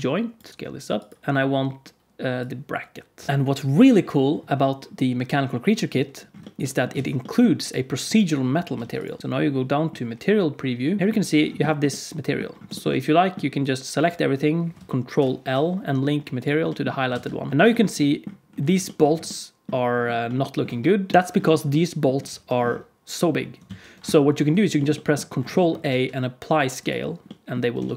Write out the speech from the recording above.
joint, scale this up, and I want the bracket. And what's really cool about the mechanical creature kit is that it includes a procedural metal material. So now you go down to material preview. Here you can see you have this material. So if you like, you can just select everything, Control L, and link material to the highlighted one. And now you can see these bolts are not looking good. That's because these bolts are so big. So what you can do is you can just press Control A and apply scale, and they will look